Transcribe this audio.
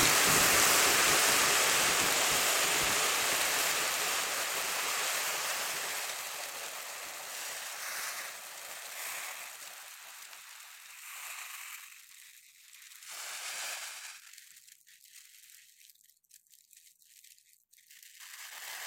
(no speech)